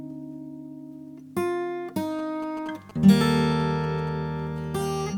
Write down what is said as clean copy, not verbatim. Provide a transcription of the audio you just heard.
(no speech)